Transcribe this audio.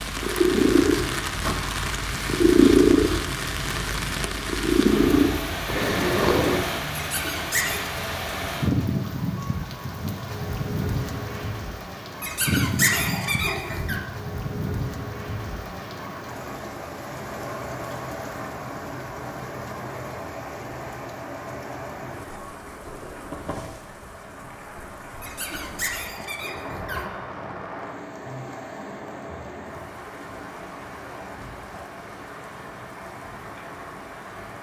(no speech)